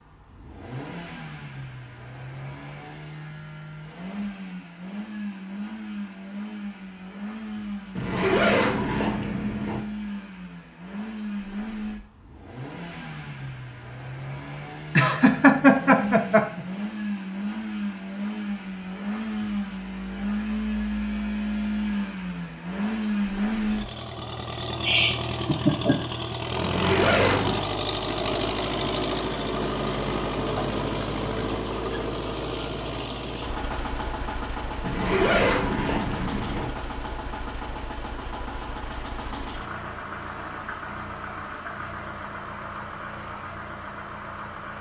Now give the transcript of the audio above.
(no speech)